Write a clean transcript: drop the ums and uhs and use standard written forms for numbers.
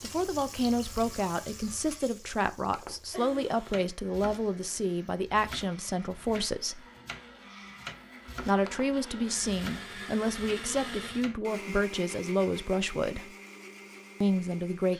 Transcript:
Before the volcanoes broke out, it consisted of trap rocks, slowly upraised to the level of the sea by the action of central forces. Not a tree was to be seen, unless we accept a few dwarf birches as low as brushwood. Wings under the gray